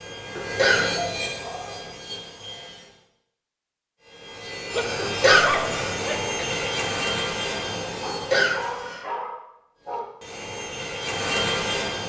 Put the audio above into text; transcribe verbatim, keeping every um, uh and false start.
(no speech)